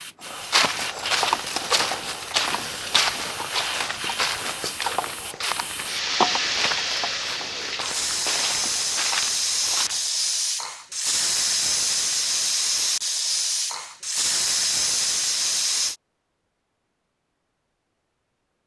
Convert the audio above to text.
(no speech)